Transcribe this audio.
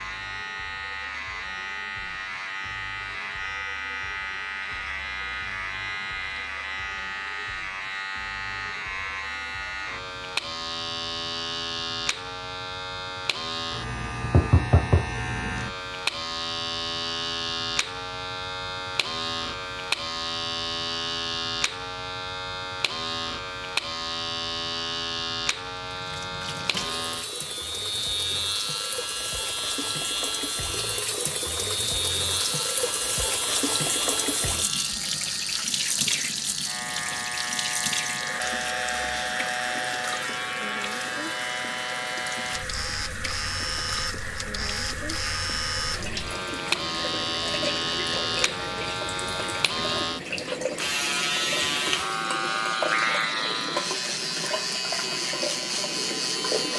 (no speech)